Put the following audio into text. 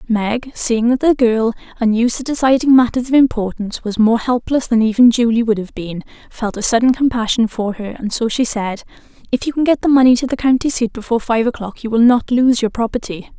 Meg, seeing that the girl, unused to deciding matters of importance, was more helpless than even Julie would have been, felt a sudden compassion for her, and so she said, "If you can get the money to the county seat before 5 o'clock, you will not lose your property."